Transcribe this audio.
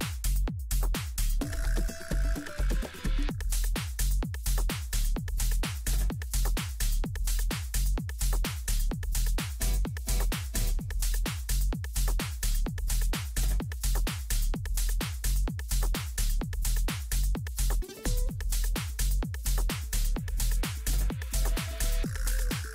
(no speech)